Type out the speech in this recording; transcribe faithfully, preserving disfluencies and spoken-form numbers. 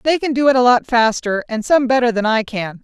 They can do it a lot faster and some better than I can.